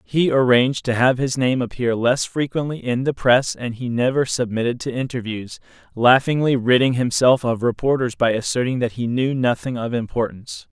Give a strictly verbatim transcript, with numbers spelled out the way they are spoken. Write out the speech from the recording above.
He arranged to have his name appear less frequently in the press, and he never submitted to interviews, laughingly ridding himself of reporters by asserting that he knew nothing of importance.